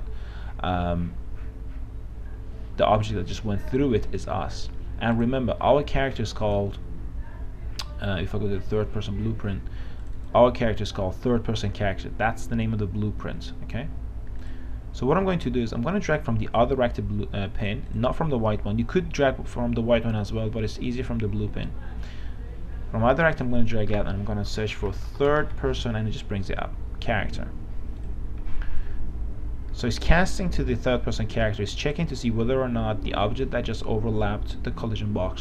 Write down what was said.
the object that just went through it is us. And remember, our character is called, if I go to the third person blueprint, our character is called third person character. That's the name of the blueprint. Okay. So what I'm going to do is I'm going to drag from the other active pane, not from the white one. You could drag from the white one as well, but it's easier from the blue pane. From other active, I'm going to drag out, and I'm going to search for third person, and it just brings it up. Character. So it's casting to the third person character. It's checking to see whether or not the object that just overlapped the collision box